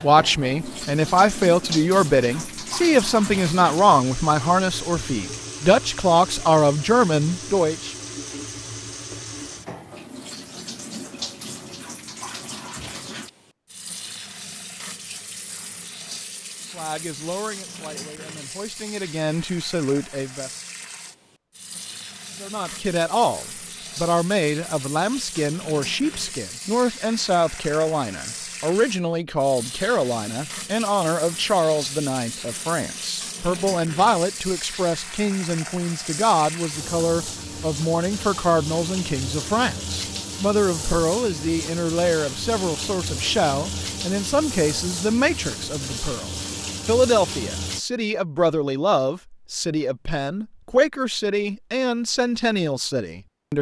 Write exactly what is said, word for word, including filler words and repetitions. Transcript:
Watch me, and if I fail to do your bidding, see if something is not wrong with my harness or feet. Dutch clocks are of German, Deutsch. Flag is lowering it slightly and then hoisting it again to salute a vessel. They're not kit at all, but are made of lambskin or sheepskin, North and South Carolina, originally called Carolina in honor of Charles the Ninth of France. Purple and violet, to express kings and queens to God, was the color of mourning for cardinals and kings of France. Mother of pearl is the inner layer of several sorts of shell, and in some cases the matrix of the pearl. Philadelphia, city of brotherly love, city of Penn, Quaker City, and Centennial City.